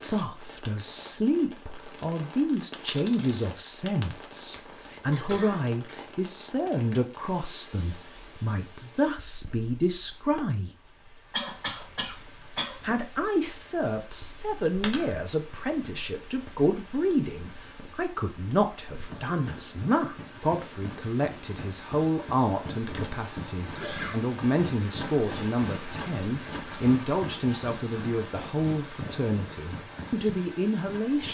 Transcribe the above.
Soft as sleep are these changes of sense, and Hōrai discerned across them might thus be described: Had I served 7 years' apprenticeship to good breeding, I could not have done as much. Godfrey collected his whole art and capacity, and augmenting his score to number 10, indulged himself with a view of the whole fraternity into the inhalation